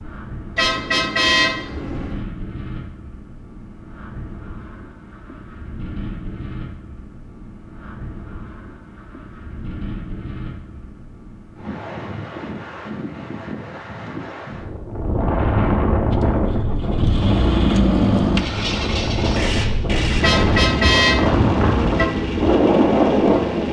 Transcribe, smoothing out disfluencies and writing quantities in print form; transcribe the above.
(no speech)